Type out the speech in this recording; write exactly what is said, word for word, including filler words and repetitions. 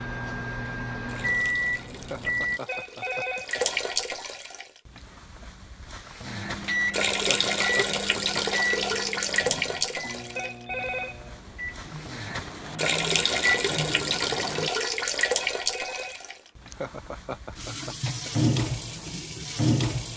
Ha ha ha ha ha.